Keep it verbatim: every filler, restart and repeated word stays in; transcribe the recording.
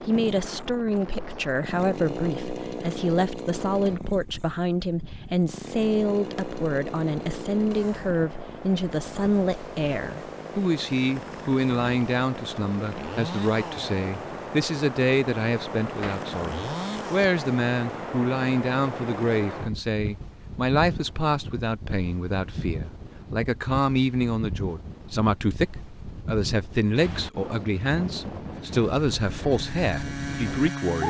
He made a stirring picture, however brief, as he left the solid porch behind him and sailed upward on an ascending curve into the sunlit air. Who is he who, in lying down to slumber, has the right to say, "This is a day that I have spent without sorrow"? Where is the man who, lying down for the grave, can say, "My life has passed without pain, without fear, like a calm evening on the Jordan"? Some are too thick, others have thin legs or ugly hands, still others have false hair, the Greek warriors